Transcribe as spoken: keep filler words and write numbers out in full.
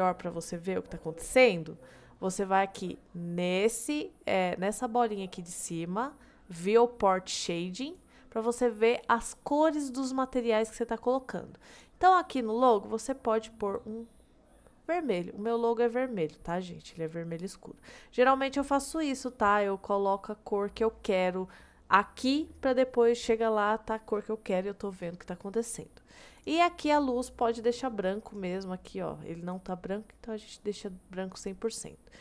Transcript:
para você ver o que está acontecendo, você vai aqui nesse, é, nessa bolinha aqui de cima, Viewport Shading, para você ver as cores dos materiais que você está colocando. Então, aqui no logo, você pode pôr um vermelho. O meu logo é vermelho, tá, gente? Ele é vermelho escuro. Geralmente, eu faço isso, tá? Eu coloco a cor que eu quero aqui, para depois chegar lá, tá a cor que eu quero e eu tô vendo o que tá acontecendo. E aqui a luz pode deixar branco mesmo, aqui, ó. Ele não tá branco, então a gente deixa branco cem por cento.